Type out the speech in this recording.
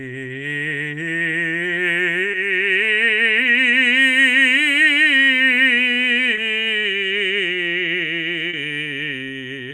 (no speech)